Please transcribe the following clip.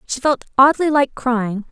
She felt oddly like crying.